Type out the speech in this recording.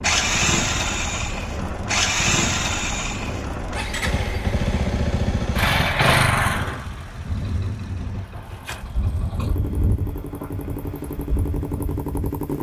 (no speech)